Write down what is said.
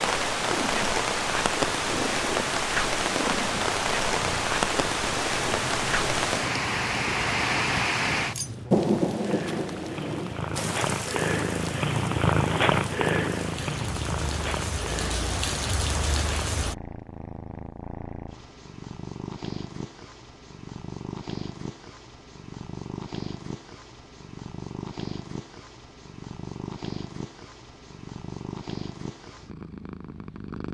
(no speech)